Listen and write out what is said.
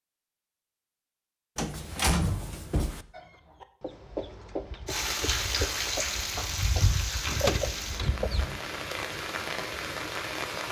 (no speech)